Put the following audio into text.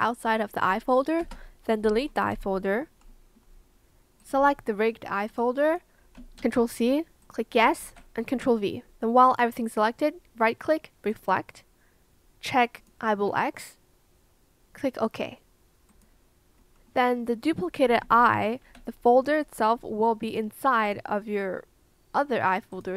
outside of the I folder, then delete the I folder. Select the rigged I folder, Ctrl-C, click Yes, and Ctrl-V. Then while everything's selected, right-click, Reflect, check IBLX, click OK. Then the duplicated I, the folder itself will be inside of your other I folder